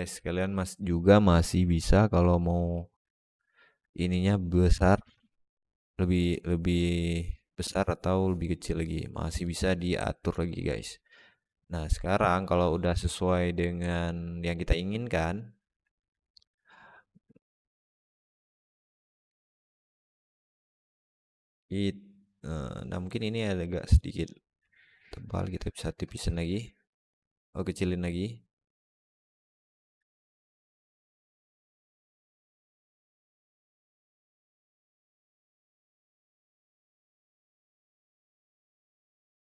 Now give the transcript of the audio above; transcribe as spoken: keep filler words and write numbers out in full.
Sekalian mas juga masih bisa kalau mau ininya besar, lebih lebih besar atau lebih kecil lagi, masih bisa diatur lagi guys. Nah sekarang kalau udah sesuai dengan yang kita inginkan, it, nah mungkin ini agak sedikit tebal, kita bisa tipisin lagi, oh kecilin lagi.